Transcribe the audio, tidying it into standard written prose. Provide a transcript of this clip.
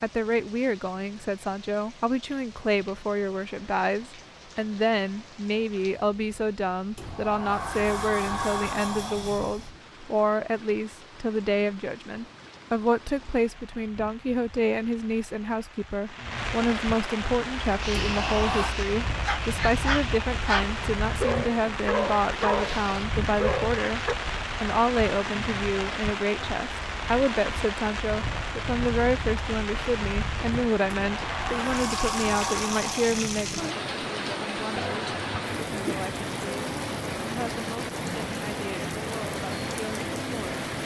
At the rate we are going, said Sancho, I'll be chewing clay before your worship dies. And then, maybe, I'll be so dumb that I'll not say a word until the end of the world, or, at least, till the day of judgment. Of what took place between Don Quixote and his niece and housekeeper, one of the most important chapters in the whole history, the spices of different kinds did not seem to have been bought by the pound, but by the quarter, and all lay open to view in a great chest. I would bet, said Sancho, that from the very first you understood me, and knew what I meant, that you wanted to put me out that you might hear me make my blunders, and the like. You have the most significant idea in the world about the feeling of the sword,